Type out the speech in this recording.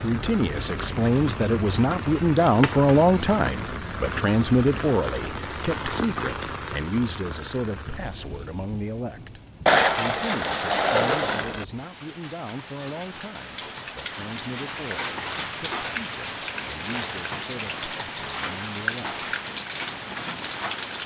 Rutenius explains that it was not written down for a long time, but transmitted orally, kept secret, and used as a sort of password among the elect. Rutenius explains that it was not written down for a long time, but transmitted orally, kept secret, and used as a sort of password among the elect.